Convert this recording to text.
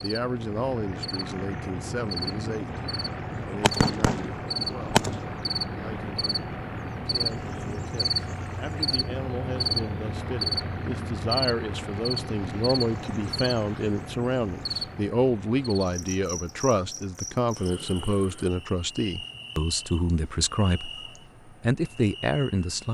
The average in all industries in 1870 was 8. In 1890, 12. 1910, 4/10. After the animal has been thus fitted, its desire is for those things normally to be found in its surroundings. The old legal idea of a trust is the confidence imposed in a trustee. Those to whom they prescribe, and if they err in the slightest,